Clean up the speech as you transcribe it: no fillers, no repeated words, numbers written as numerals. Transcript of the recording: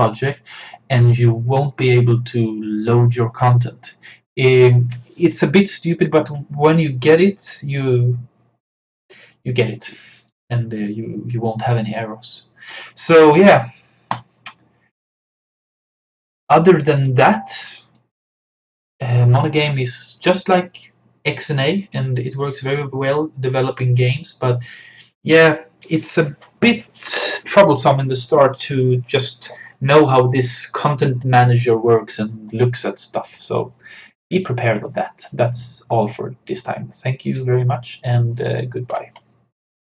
project, and you won't be able to load your content. It's a bit stupid, but when you get it, you get it, and you won't have any errors. So yeah, other than that, Monogame is just like XNA, and it works very well developing games, but yeah, it's a bit troublesome in the start to just know how this content manager works and looks at stuff. So be prepared with that. That's all for this time. Thank you very much, and goodbye.